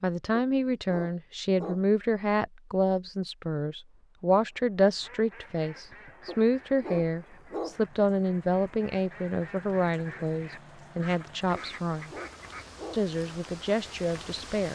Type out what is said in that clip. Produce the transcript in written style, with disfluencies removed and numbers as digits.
By the time he returned, she had removed her hat, gloves, and spurs, washed her dust-streaked face, smoothed her hair, slipped on an enveloping apron over her riding clothes, and had the chops frying. Scissors with a gesture of despair